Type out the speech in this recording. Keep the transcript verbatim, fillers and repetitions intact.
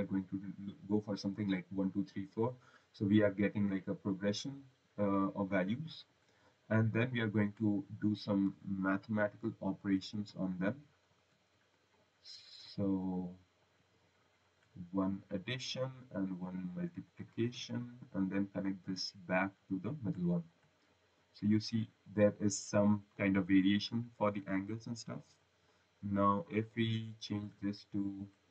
going to go for something like one, two, three, four. So we are getting like a progression uh, of values, and then we are going to do some mathematical operations on them. So one addition and one multiplication, and then connect this back to the middle one. So you see there is some kind of variation for the angles and stuff. Now if we change this to